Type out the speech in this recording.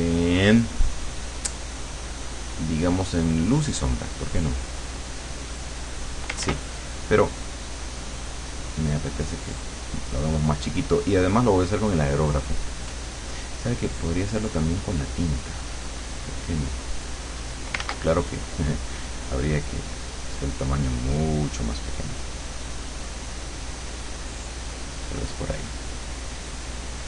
en, digamos, en luz y sombra, ¿por qué no? Sí, pero me apetece que lo hagamos más chiquito y además lo voy a hacer con el aerógrafo. ¿Sabe que podría hacerlo también con la tinta? ¿Por qué no? Claro que habría que hacer el tamaño mucho más pequeño. Tal vez por ahí.